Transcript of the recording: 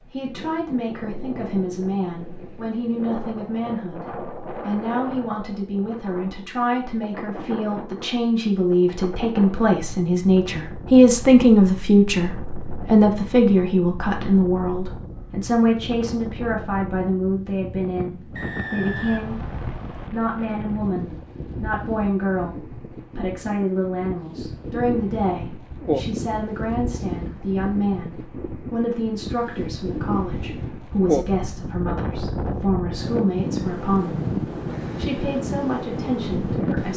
He had tried to make her think of him as a man, when he knew nothing of manhood, and now he wanted to be with her and to try to make her feel the change he believed had taken place in his nature. He is thinking of the future, and of the figure he will cut in the world. In some way chastened and purified by the mood they had been in, they became not man and woman, not boy and girl, but excited little animals. During the day, she sat in the grandstand with a young man, one of the instructors from the college, who was a guest of her mother's. Former schoolmates were upon them. She paid so much attention to her